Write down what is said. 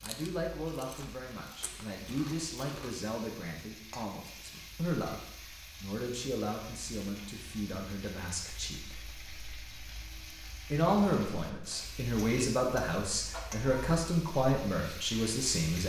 I do like Lord Lothbrok very much, and I do dislike Griselda granting almost her love, nor did she allow concealment to feed on her damask cheek. In all her employments, in her ways about the house, and her accustomed quiet mirth, she was the same as